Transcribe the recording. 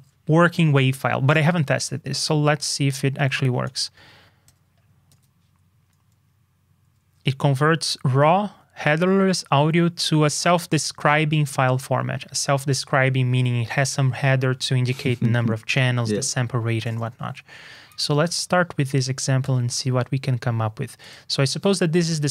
working WAV file, but I haven't tested this. So let's see if it actually works. It converts raw headerless audio to a self-describing file format. Self-describing meaning it has some header to indicate the number of channels, the sample rate, and whatnot. So let's start with this example and see what we can come up with. So I suppose that this is the